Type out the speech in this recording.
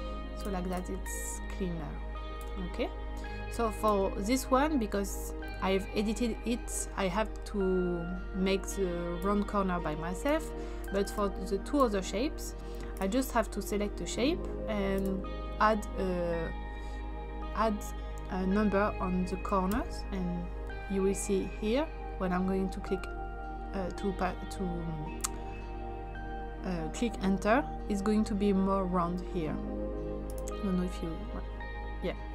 so like that it's cleaner. Okay, so for this one, because I've edited it, I have to make the round corner by myself, but for the two other shapes I just have to select a shape and add a number on the corners, and you will see here when I'm going to click click enter, it's going to be more round here. I don't know if you, yeah.